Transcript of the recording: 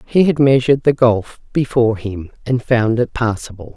He had measured the gulf before him and found it passable.